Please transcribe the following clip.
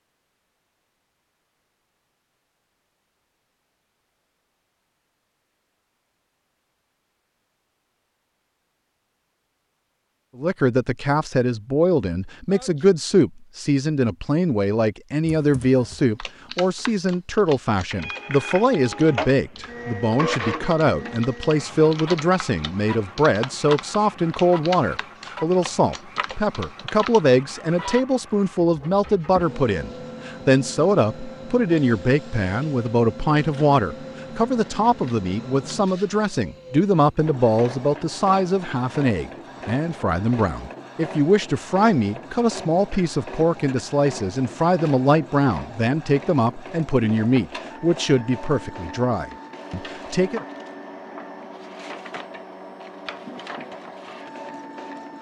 The liquor that the calf's head is boiled in makes a good soup, seasoned in a plain way like any other veal soup, or seasoned turtle fashion. The fillet is good baked. The bone should be cut out and the place filled with a dressing made of bread soaked soft in cold water, a little salt, pepper, a couple of eggs, and a tablespoonful of melted butter put in. Then sew it up, put it in your bake pan with about a pint of water. Cover the top of the meat with some of the dressing. Do them up into balls about the size of half an egg, and fry them brown. If you wish to fry meat, cut a small piece of pork into slices and fry them a light brown. Then take them up and put in your meat, which should be perfectly dry. Take it